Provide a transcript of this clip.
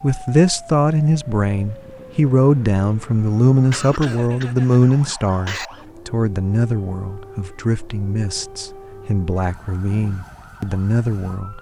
With this thought in his brain, he rode down from the luminous upper world of the moon and stars toward the nether world of drifting mists and black ravine, the nether world